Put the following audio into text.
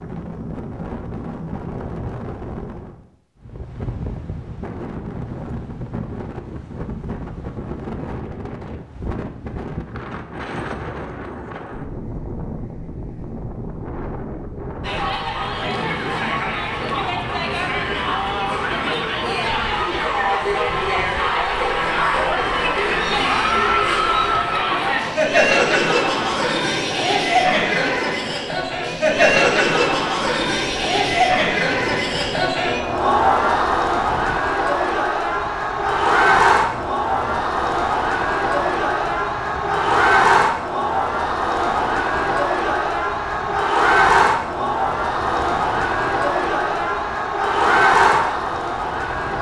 (no speech)